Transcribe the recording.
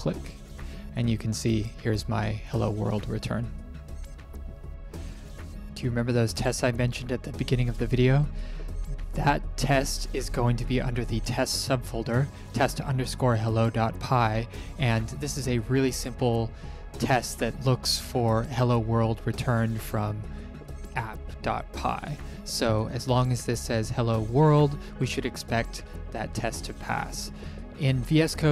Click, and you can see here's my hello world return. Do you remember those tests I mentioned at the beginning of the video? That test is going to be under the test subfolder, test_hello.py, and this is a really simple test that looks for hello world returned from app.py. So as long as this says hello world, we should expect that test to pass. In VS Code,